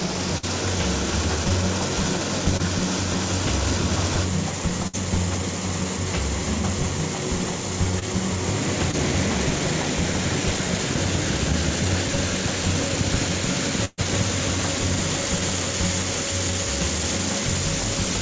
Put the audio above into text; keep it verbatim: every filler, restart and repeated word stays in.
(no speech)